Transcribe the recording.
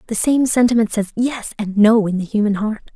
The same sentiment says yes and no in the human heart.